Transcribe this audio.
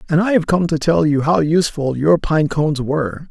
and I have come to tell you how useful your pine cones were.